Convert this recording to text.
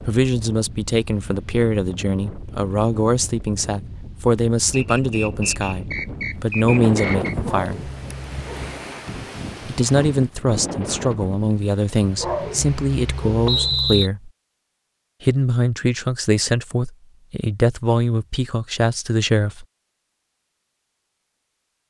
Provisions must be taken for the period of the journey, a rug or a sleeping sack, for they must sleep under the open sky, but no means of making a fire. It does not even thrust and struggle among the other things, simply it glows clear. Hidden behind tree trunks, they sent forth a death volume of peacock shafts to the sheriff.